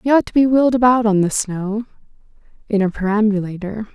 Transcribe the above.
You ought to be wheeled about on the snow in a perambulator,